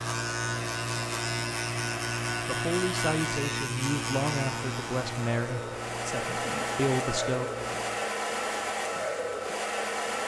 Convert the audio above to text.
The holy salutation used long after the Blessed Mary, etc. Fill the stove.